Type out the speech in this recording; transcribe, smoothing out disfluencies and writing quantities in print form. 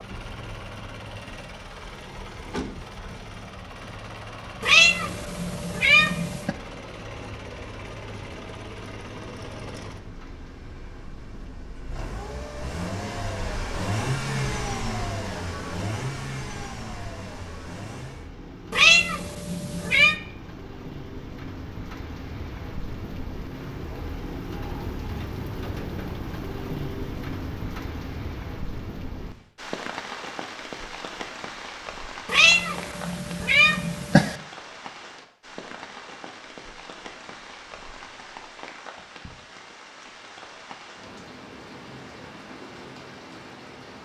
(no speech)